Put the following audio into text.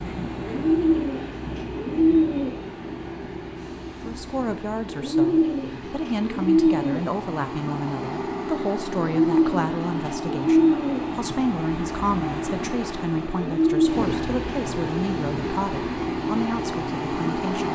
For a score of yards or so, but again coming together and overlapping one another, the whole story of that collateral investigation, how Spangler and his comrades had traced Henry Poindexter's horse to the place where the negro had caught it, on the outskirts of the plantation,